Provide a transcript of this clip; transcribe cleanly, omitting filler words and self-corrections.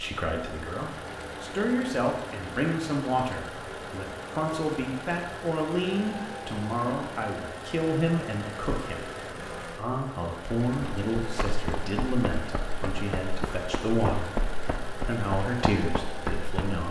she cried to the girl. Stir yourself and bring some water. Let Hansel be fat or lean. Tomorrow I will kill him and cook him. Ah, how poor little sister did lament when she had to fetch the water, and how her tears did flow down.